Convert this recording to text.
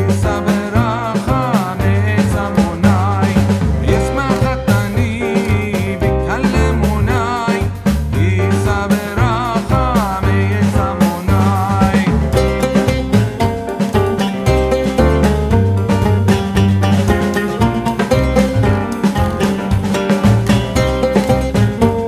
(no speech)